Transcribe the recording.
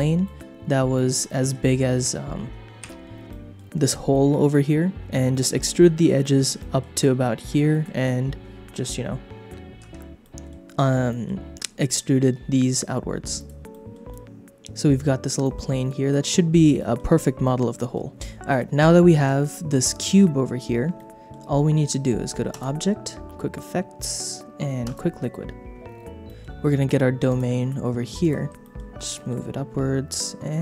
plane that was as big as this hole over here, and just extrude the edges up to about here, and just, you know, extruded these outwards. So we've got this little plane here that should be a perfect model of the hole. Alright, now that we have this cube over here, all we need to do is go to Object, Quick Effects, and Quick Liquid. We're going to get our domain over here, just move it upwards, and